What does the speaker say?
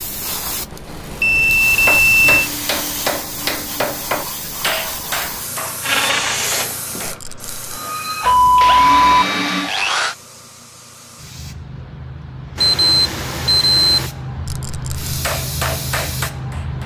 (no speech)